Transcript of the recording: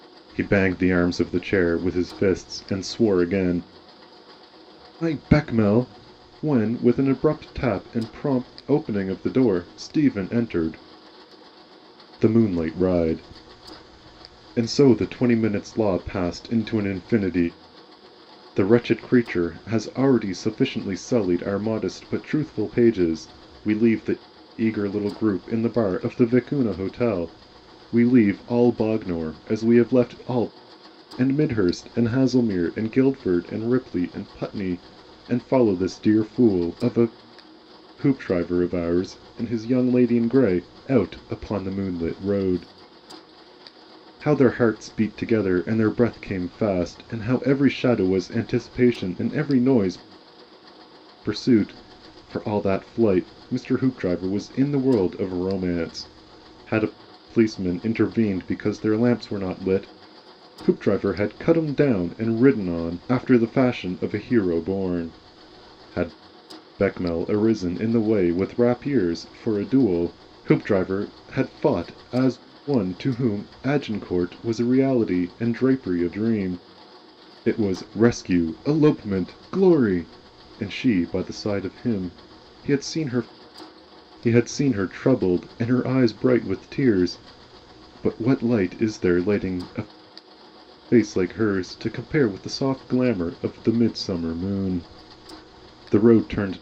He banged the arms of the chair with his fists, and swore again. "Why, Bechamel!" when, with an abrupt tap and prompt opening of the door, Stephen entered. The Moonlight Ride. And so the 20 minutes' law passed into an infinity. The wretched creature has already sufficiently sullied our modest but truthful pages. We leave the eager little group in the bar of the Vicuna Hotel. We leave all Bognor, as we have left all, and Midhurst, and Haslemere, and Guildford, and Ripley, and Putney, and follow this dear fool of a Hoopdriver of ours and his young lady in grey out upon the moonlit road. How their hearts beat together and their breath came fast, and how every shadow was anticipation and every noise pursuit. For all that flight, Mr. Hoopdriver was in the world of romance. Had a policeman intervened because their lamps were not lit, Hoopdriver had cut 'em down and ridden on, after the fashion of a hero born. Had Bechamel arisen in the way with rapiers for a duel, Hoopdriver had fought as one to whom Agincourt was a reality and Drapery a dream. It was rescue, elopement, glory, and she by the side of him. He had seen her troubled, and her eyes bright with tears. But what light is there lighting a face like hers to compare with the soft glamour of the midsummer moon? The road turned